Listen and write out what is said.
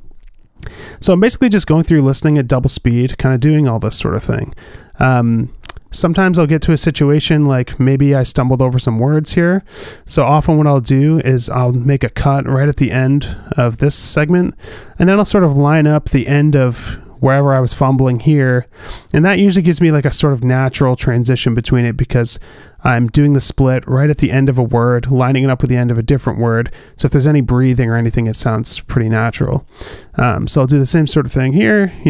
So I'm basically just going through listening at double speed, kind of doing all this sort of thing. Sometimes I'll get to a situation like maybe I stumbled over some words here. So often what I'll do is I'll make a cut right at the end of this segment, and then I'll sort of line up the end of wherever I was fumbling here. And that usually gives me like a sort of natural transition between it, because I'm doing the split right at the end of a word, lining it up with the end of a different word. So if there's any breathing or anything, it sounds pretty natural. So I'll do the same sort of thing here.